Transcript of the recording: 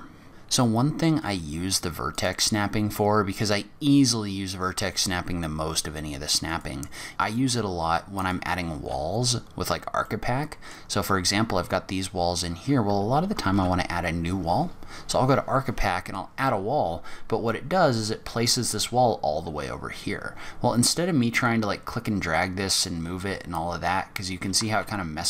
So one thing I use the vertex snapping for, because I easily use vertex snapping the most of any of the snapping, I use it a lot when I'm adding walls with like Archipack. So for example, I've got these walls in here. Well, a lot of the time I want to add a new wall. So I'll go to Archipack and I'll add a wall, but what it does is it places this wall all the way over here. Well, instead of me trying to like click and drag this and move it and all of that, because you can see how it kind of messes